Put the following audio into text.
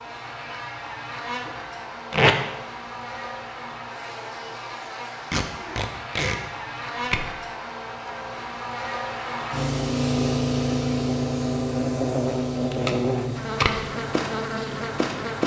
(no speech)